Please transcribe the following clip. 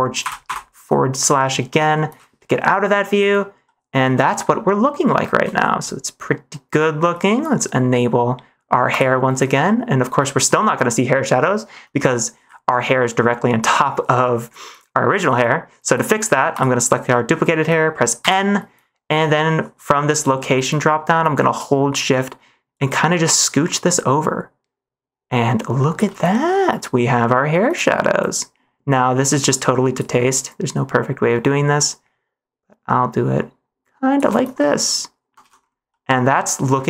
/ again to get out of that view. And that's what we're looking like right now. So it's pretty good looking. Let's enable our hair once again. And of course, we're still not going to see hair shadows because our hair is directly on top of our original hair. So to fix that, I'm going to select our duplicated hair, press N, and then from this location dropdown, I'm going to hold Shift and kind of just scooch this over. And look at that. We have our hair shadows. Now, this is just totally to taste. There's no perfect way of doing this. I'll do it kind of like this. And that's looking